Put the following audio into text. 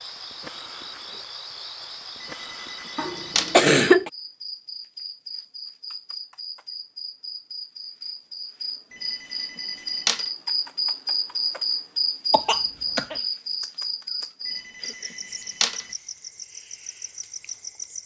(no speech)